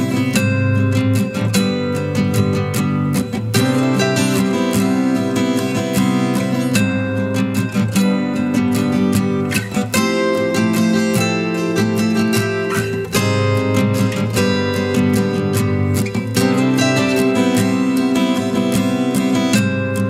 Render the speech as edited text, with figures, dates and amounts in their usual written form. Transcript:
(no speech)